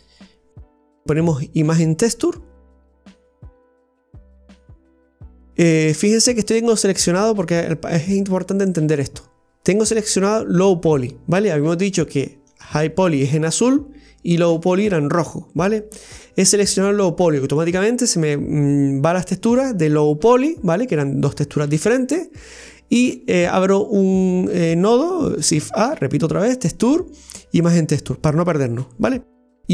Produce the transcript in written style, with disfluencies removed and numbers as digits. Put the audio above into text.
Ponemos imagen texture. Fíjense que tengo seleccionado, porque es importante entender esto. Tengo seleccionado low poly, ¿vale? Habíamos dicho que high poly es en azul y low poly era en rojo, ¿vale? He seleccionado low poly, automáticamente se me va las texturas de low poly, ¿vale? Que eran dos texturas diferentes. Y abro un nodo, Shift A, repito otra vez, texture, imagen texture, para no perdernos, ¿vale?